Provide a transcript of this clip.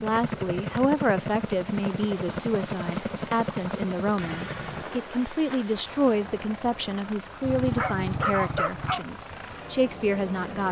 Lastly, however effective may be the suicide absent in the romance, it completely destroys the conception of his clearly defined character. Shakespeare has not got